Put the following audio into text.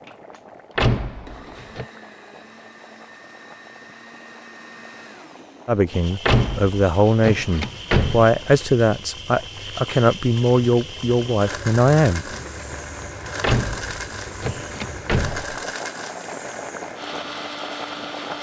King over the whole nation. Why, as to that, I cannot be more your wife than I am.